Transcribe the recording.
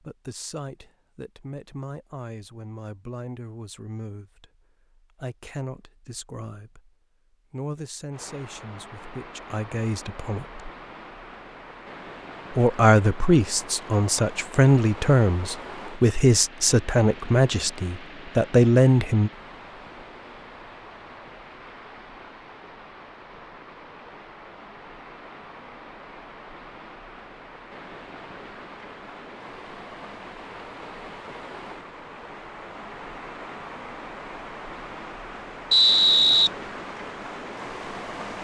But the sight that met my eyes when my blinder was removed, I cannot describe, nor the sensations with which I gazed upon it. Or are the priests on such friendly terms with his satanic majesty that they lend him